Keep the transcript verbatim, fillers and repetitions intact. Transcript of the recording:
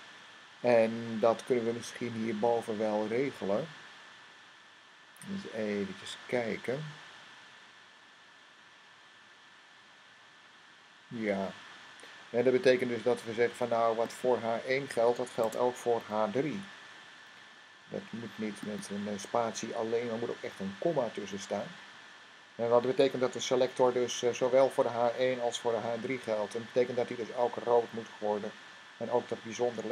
En dat kunnen we misschien hierboven wel regelen. Dus eventjes kijken. Ja. En dat betekent dus dat we zeggen van nou wat voor H één geldt, dat geldt ook voor H drie. Dat moet niet met een spatie alleen, er moet ook echt een komma tussen staan. En dat betekent dat de selector dus zowel voor de H één als voor de H drie geldt. En dat betekent dat die dus ook rood moet worden. En ook dat bijzonder